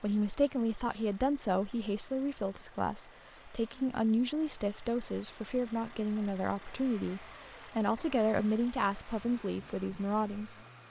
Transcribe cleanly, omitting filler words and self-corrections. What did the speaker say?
When he mistakenly thought he had done so, he hastily refilled his glass, taking unusually stiff doses for fear of not getting another opportunity, and altogether omitting to ask Puffin's leave for these maraudings.